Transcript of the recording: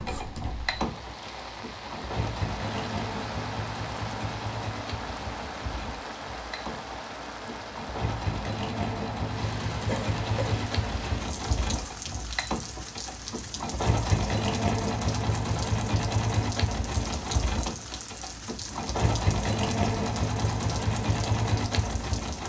(no speech)